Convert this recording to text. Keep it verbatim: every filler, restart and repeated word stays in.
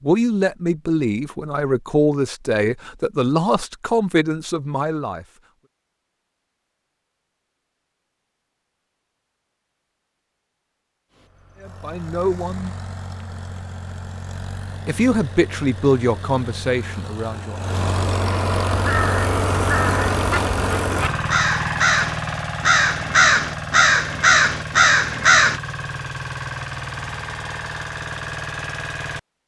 Will you let me believe, when I recall this day, that the last confidence of my life by no one? If you habitually build your conversation around your